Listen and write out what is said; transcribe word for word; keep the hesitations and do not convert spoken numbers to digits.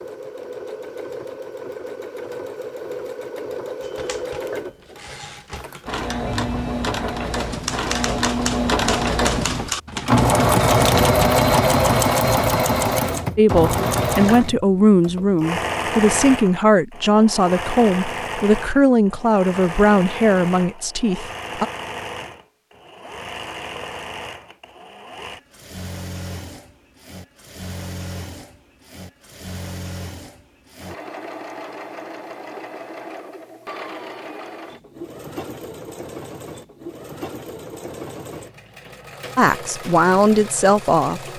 Abel, and went to Orun's room. With a sinking heart, John saw the comb, with a curling cloud of her brown hair among its teeth. Axe wound itself off,